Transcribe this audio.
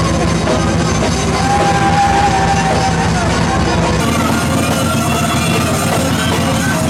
(no speech)